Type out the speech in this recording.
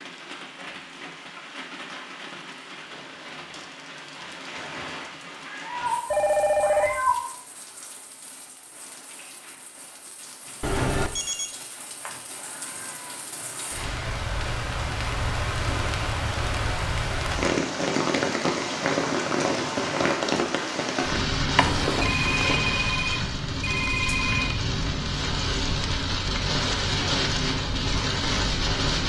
(no speech)